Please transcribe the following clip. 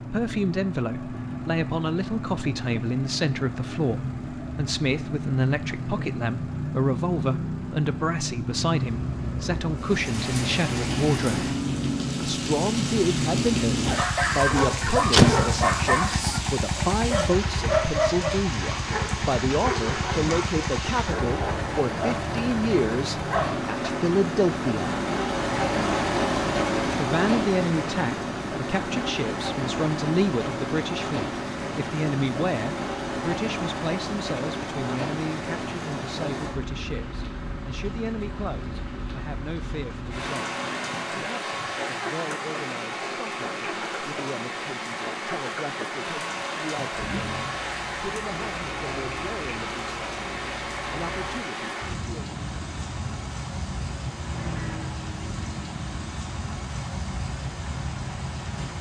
A perfumed envelope lay upon a little coffee table in the centre of the floor, and Smith, with an electric pocket lamp, a revolver, and a brassey beside him, sat on cushions in the shadow of the wardrobe. A strong bid had been made by the opponents of the section for the 5 votes of Pennsylvania, by the offer to locate the capital for 15 years at Philadelphia. The van of the enemy attack the captured ships must run to leeward of the British fleet. If the enemy were, the British must place themselves between the enemy and captured and disabled British ships, and should the enemy close, they have no fear for the result. A well-organised stockade with the ramifications of telegraphic rotations throughout the world, put in the hands of the Bulgarian of these sections an opportunity to